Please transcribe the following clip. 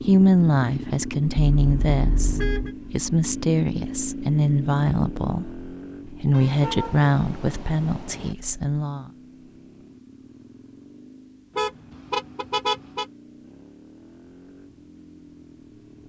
Human life as containing this is mysterious and inviolable, and we hedge it round with penalties and law.